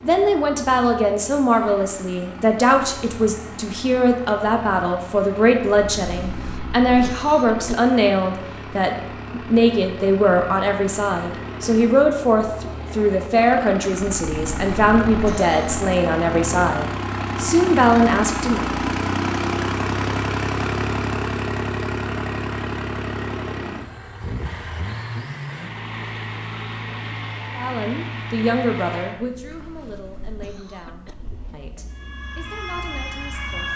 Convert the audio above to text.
Then they went to battle again so marvellously that doubt it was to hear of that battle for the great bloodshedding, and their hauberks unnailed, that naked they were on every side. So he rode forth through the fair countries and cities, and found the people dead, slain on every side. Soon Balin asked him, Balin, the younger brother, withdrew him a little and laid him down. Is there not a knight in this court